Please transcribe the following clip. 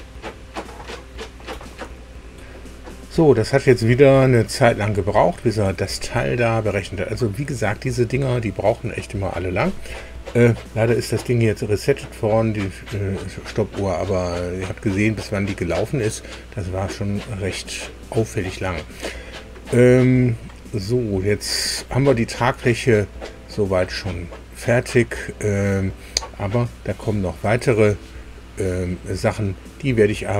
So, das hat jetzt wieder eine Zeit lang gebraucht, bis er das Teil da berechnet hat. Also wie gesagt, diese Dinger, die brauchen echt immer alle lang. Leider ist das Ding jetzt resettet worden, die Stoppuhr, aber ihr habt gesehen, bis wann die gelaufen ist. Das war schon recht auffällig lang. So, jetzt haben wir die Tragfläche soweit schon fertig, aber da kommen noch weitere Sachen, die werde ich aber